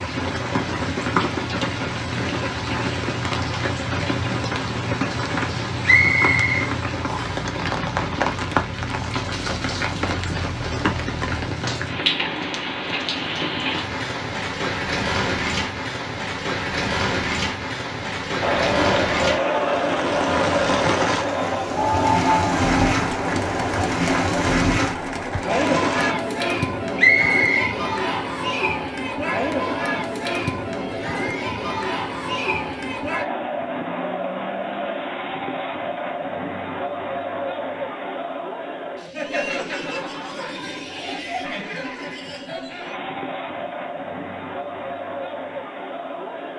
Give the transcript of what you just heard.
(no speech)